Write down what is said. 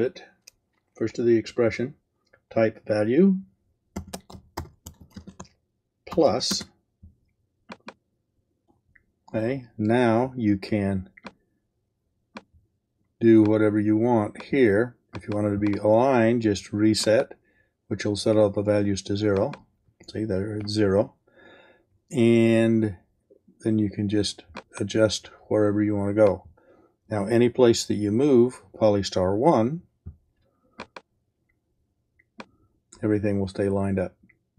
first to the expression, type value plus. Okay, now you can do whatever you want here. If you want it to be aligned, just reset, which will set all the values to 0. See, there it's 0. And then you can just adjust wherever you want to go. Now, any place that you move Polystar 1, everything will stay lined up.